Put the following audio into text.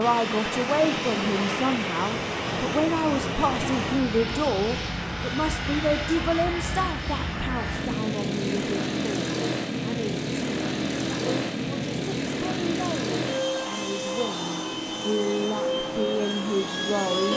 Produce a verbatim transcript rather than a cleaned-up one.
I got away from him somehow, but when I was passing through the door, it must be the Devil himself that pounced down on me with his paws and his teeth. It was a sixpenny nose, and his wings flappy in his robe.